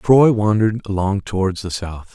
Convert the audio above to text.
Proy wandered along towards the south.